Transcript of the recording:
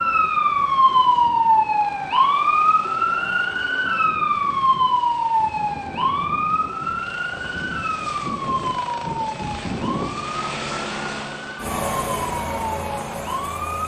(no speech)